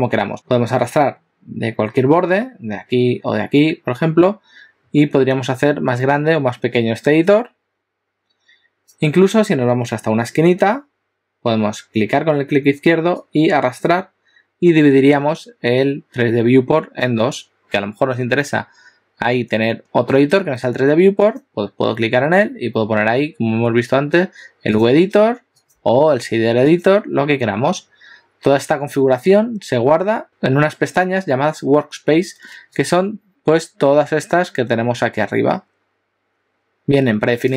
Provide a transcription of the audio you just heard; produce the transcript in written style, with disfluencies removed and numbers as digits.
como queramos. Podemos arrastrar de cualquier borde, de aquí o de aquí, por ejemplo, y podríamos hacer más grande o más pequeño este editor. Incluso si nos vamos hasta una esquinita, podemos clicar con el clic izquierdo y arrastrar y dividiríamos el 3D Viewport en dos, que a lo mejor nos interesa ahí tener otro editor que no sea el 3D Viewport, pues puedo clicar en él y puedo poner ahí, como hemos visto antes, el V-Editor o el Shader Editor, lo que queramos. Toda esta configuración se guarda en unas pestañas llamadas Workspace, que son pues todas estas que tenemos aquí arriba. Vienen predefinidas